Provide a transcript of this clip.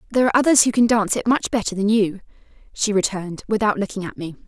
"There are others who can dance it much better than you," she returned without looking at me.